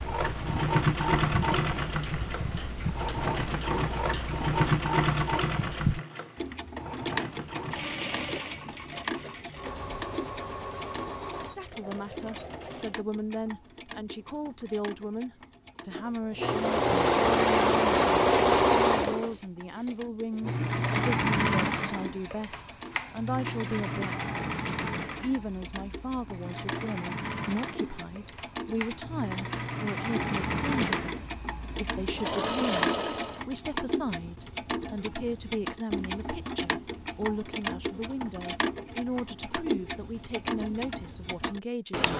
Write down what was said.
"Settle the matter," said the woman then, and she called to the old woman to hammer a sheet and yours and the anvil rings, because this is work that I do best, and I shall be a blacksmith, even as my father was reformer, and occupied, we retire, or at least make signs of it. If they should detain us, we step aside and appear to be examining a picture or looking out of the window, in order to prove that we take no notice of what engages them.